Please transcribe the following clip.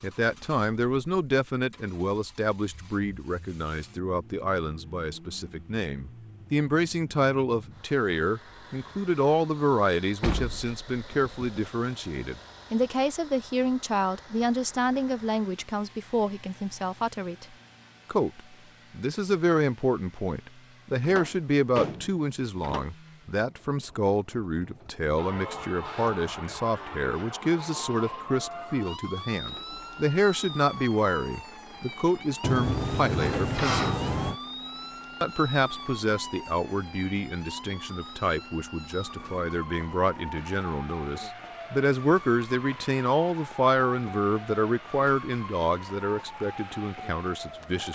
At that time, there was no definite and well-established breed recognized throughout the islands by a specific name. The embracing title of terrier included all the varieties which have since been carefully differentiated. In the case of the hearing child, the understanding of language comes before he can himself utter it. Coat. This is a very important point. The hair should be about 2 inches long, that from skull to root of tail a mixture of hardish and soft hair which gives a sort of crisp feel to the hand. The hair should not be wiry. The coat is termed pilate or pencil. Not perhaps possess the outward beauty and distinction of type which would justify their being brought into general notice, but as workers they retain all the fire and verve that are required in dogs that are expected to encounter such vicious